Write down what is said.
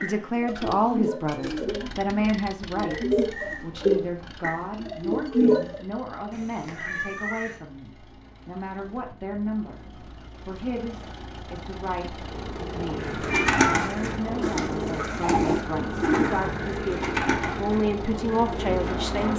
He declared to all his brothers that a man has rights which neither God nor king nor other men can take away from him, no matter what their number. For his is the right of man. There is no right but God's right. God is good, only in putting off childish things